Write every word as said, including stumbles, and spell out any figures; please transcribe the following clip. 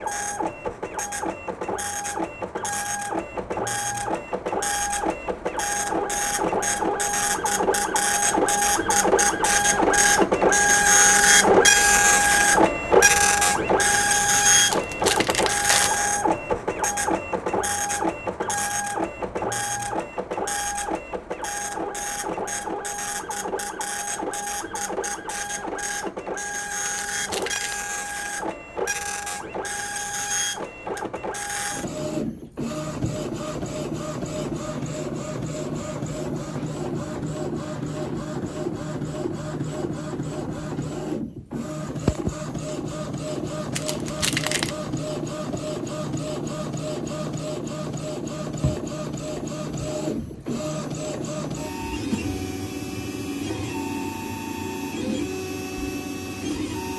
(no speech)